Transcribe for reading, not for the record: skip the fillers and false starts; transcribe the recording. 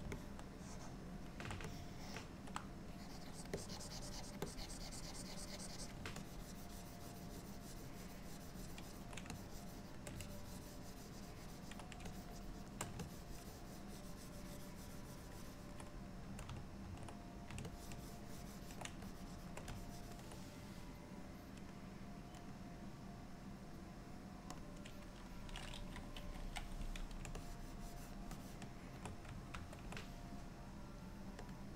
(no speech)